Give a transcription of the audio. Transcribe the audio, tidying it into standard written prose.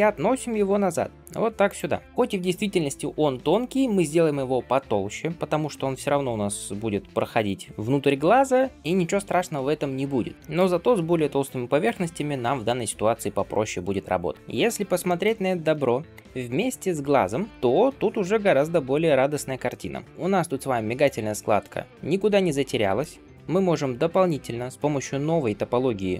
и относим его назад. Вот так сюда. Хоть и в действительности он тонкий, мы сделаем его потолще, потому что он все равно у нас будет проходить внутрь глаза, и ничего страшного в этом не будет. Но зато с более толстыми поверхностями нам в данной ситуации попроще будет работать. Если посмотреть на это добро вместе с глазом, то тут уже гораздо более радостная картина. У нас тут с вами мигательная складка никуда не затерялась. Мы можем дополнительно с помощью новой топологии